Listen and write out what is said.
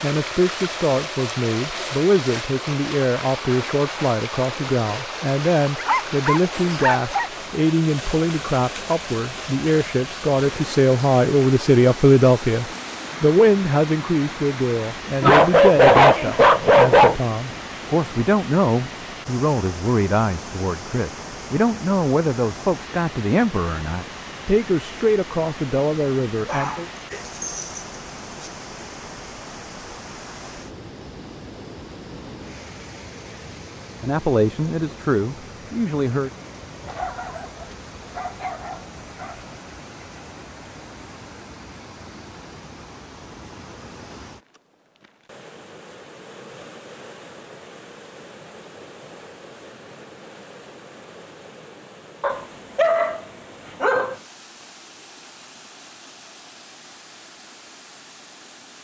An auspicious start was made, the WHIZZER taking the air after a short flight across the ground, and then, with the lifting gas aiding in pulling the craft upward, the airship started to sail high over the city of Philadelphia. "The wind has increased to a gale, and may be dead against us," answered Tom. "Of course we don't know." He rolled his worried eyes toward Chris. "We don't know whether those folks got to the Emperor or not." "Take her straight across the Delaware River and..." An appellation, it is true, usually heard